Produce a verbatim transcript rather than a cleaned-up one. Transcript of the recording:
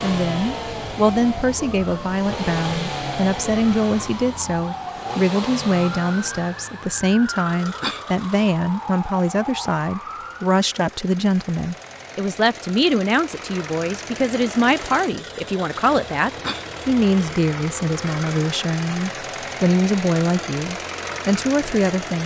And then, well then Percy gave a violent bound, and upsetting Joel as he did so, wriggled his way down the steps at the same time that Van, on Polly's other side, rushed up to the gentlemen. It was left to me to announce it to you boys, because it is my party, if you want to call it that. He means dearly, said his mamma reassuringly, when he was a boy like you. And two or three other things